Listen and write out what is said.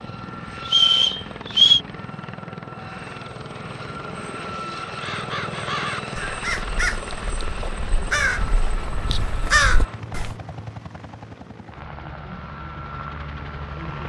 (no speech)